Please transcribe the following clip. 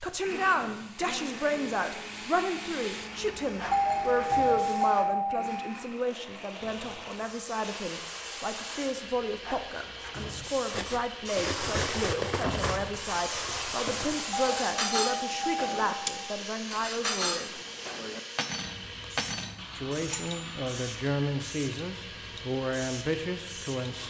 "Cut him down! Dash his brains out! Run him through! Shoot him!" were a few of the mild and pleasant insinuations that went off on every side of him like a fierce volley of popguns, and a score of bright blades shot flew, flashing on every side, while the prince broke out into a lovely shriek of laughter that rang high over all. Situation of the German Caesars, who were ambitious to